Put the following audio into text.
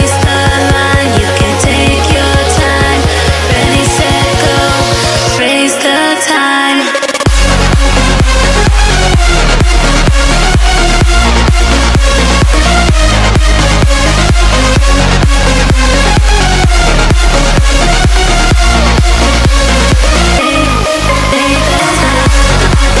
(no speech)